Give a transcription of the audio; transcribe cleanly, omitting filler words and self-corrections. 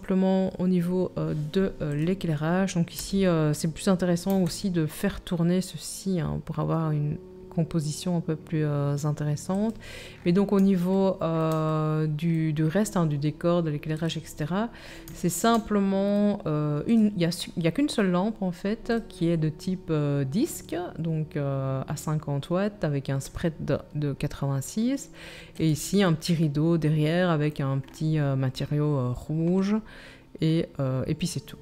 simplement au niveau de l'éclairage. Donc ici, c'est plus intéressant aussi de faire tourner ceci hein, pour avoir une composition un peu plus intéressante. Mais donc au niveau du reste, hein, du décor, de l'éclairage, etc., c'est simplement il n'y a qu'une seule lampe en fait qui est de type disque, donc à 50 watts avec un spread de 86, et ici un petit rideau derrière avec un petit matériau rouge, et puis c'est tout.